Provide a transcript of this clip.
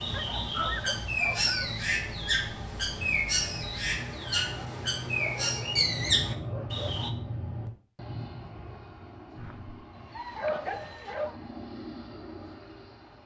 (no speech)